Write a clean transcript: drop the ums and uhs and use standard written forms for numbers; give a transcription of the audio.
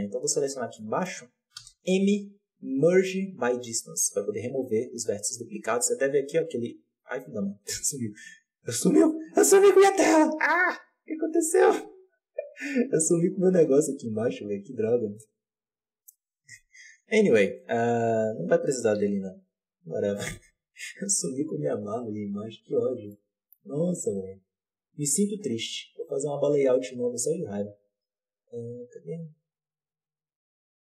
Então, vou selecionar aqui embaixo M Merge by Distance, para poder remover os vértices duplicados. Você até vê aqui, ó, que ele... Ai, não, sumiu. Eu sumi com minha tela! Ah! O que aconteceu? Eu sumi com meu negócio aqui embaixo, velho. Que droga. Anyway, não vai precisar dele, não. Whatever. Eu sumi com minha mala ali embaixo. Que ódio. Nossa, velho. Me sinto triste. Vou fazer uma layout nova só de raiva. Cadê?